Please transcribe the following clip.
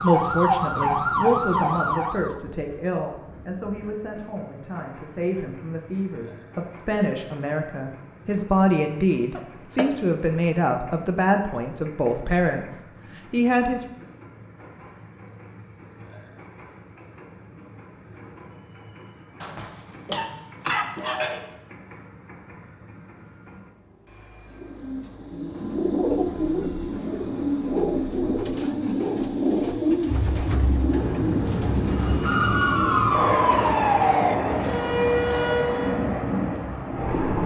Most fortunately, Wolf was among the first to take ill, and so he was sent home in time to save him from the fevers of Spanish America. His body, indeed, seems to have been made up of the bad points of both parents. He had his